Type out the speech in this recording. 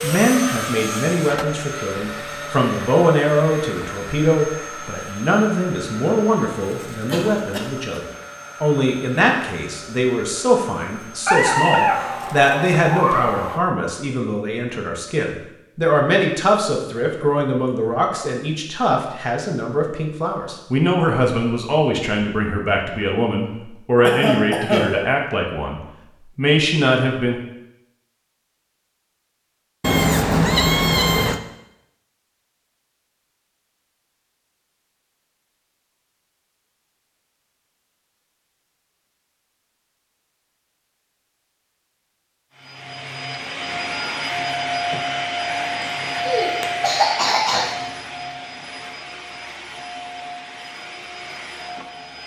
Men have made many weapons for killing, from the bow and arrow to the torpedo, but none of them is more wonderful than the weapon of the jug. Only in that case, they were so fine, so small, that they had no power to harm us, even though they entered our skin. There are many tufts of thrift growing among the rocks, and each tuft has a number of pink flowers. We know her husband was always trying to bring her back to be a woman, or at any rate to get her to act like one. May she not have been...